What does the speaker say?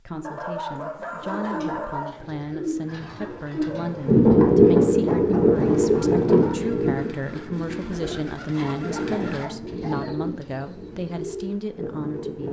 consultation, Johnny hit upon the plan of sending Hepburn to London to make secret inquiries respecting the true character and commercial position of the man whose creditors, not a month ago, they had esteemed it an honour to be.